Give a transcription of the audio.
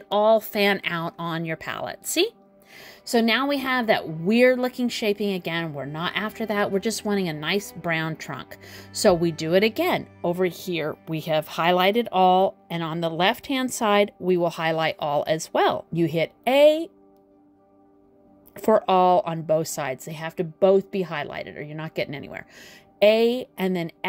all fan out on your palette. See? So now we have that weird looking shaping again. We're not after that. We're just wanting a nice brown trunk. So we do it again. Over here, we have highlighted all, and on the left-hand side, we will highlight all as well. You hit A for all on both sides. They have to both be highlighted or you're not getting anywhere. A and then